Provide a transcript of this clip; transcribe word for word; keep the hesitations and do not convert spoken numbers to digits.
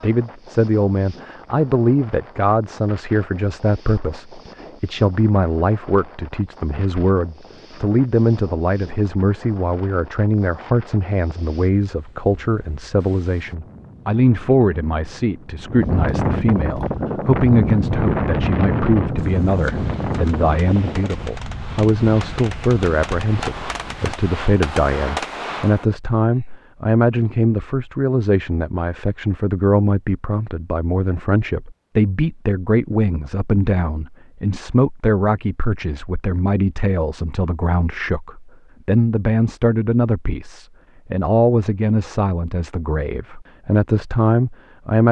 David, said the old man, I believe that God sent us here for just that purpose. It shall be my life work to teach them his word, to lead them into the light of his mercy while we are training their hearts and hands in the ways of culture and civilization. I leaned forward in my seat to scrutinize the female, hoping against hope that she might prove to be another than Diane the Beautiful. I was now still further apprehensive as to the fate of Diane, and at this time I imagine came the first realization that my affection for the girl might be prompted by more than friendship. They beat their great wings up and down, and smote their rocky perches with their mighty tails until the ground shook. Then the band started another piece, and all was again as silent as the grave. And at this time I imagine